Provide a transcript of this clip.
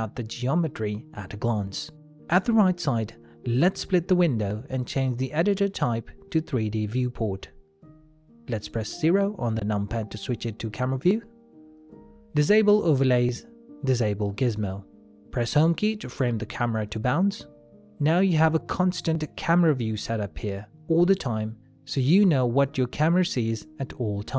at the geometry at a glance. At the right side, let's split the window and change the editor type to 3D viewport. Let's press 0 on the numpad to switch it to camera view. Disable overlays, disable gizmo. Press home key to frame the camera to bounce. Now you have a constant camera view setup here all the time, so you know what your camera sees at all times.